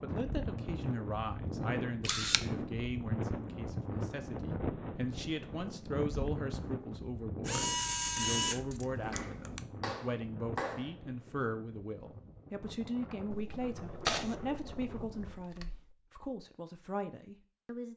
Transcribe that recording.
but let that occasion arise, either in the pursuit of game or in some case of necessity, and she at once throws all her scruples overboard, and goes overboard after them, wetting both feet and fur with a will. The opportunity came a week later, on that never-to-be-forgotten Friday. Of course, it was a Friday. I was